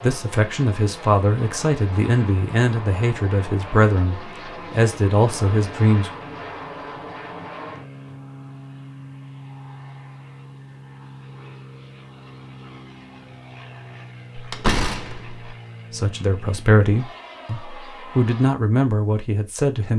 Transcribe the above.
This affection of his father excited the envy and the hatred of his brethren, as did also his dreams. Such their prosperity, who did not remember what he had said to him